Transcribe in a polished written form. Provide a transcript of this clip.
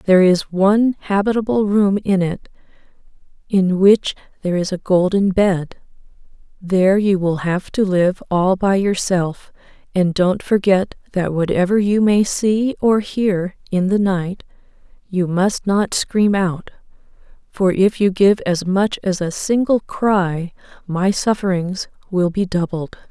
There is one habitable room in it, in which there is a golden bed. There you will have to live all by yourself, and don't forget that whatever you may see or hear in the night, you must not scream out. For if you give as much as a single cry, my sufferings will be doubled.